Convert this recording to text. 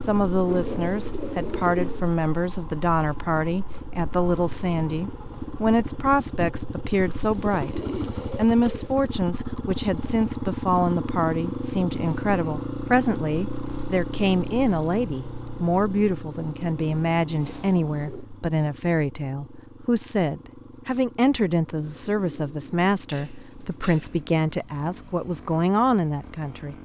Some of the listeners had parted from members of the Donner Party at the Little Sandy when its prospects appeared so bright, and the misfortunes which had since befallen the party seemed incredible. Presently, there came in a lady, more beautiful than can be imagined anywhere but in a fairy tale, who said, having entered into the service of this master, the prince began to ask what was going on in that country.